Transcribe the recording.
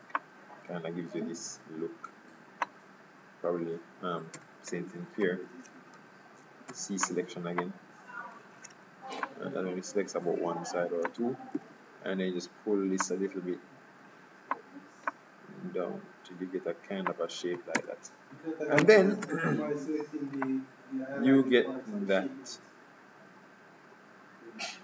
kind of gives you this look. Probably same thing here. C selection again, and that only selects about one side or two, and then you just pull this a little bit down till you get a kind of a shape like that, and then you get that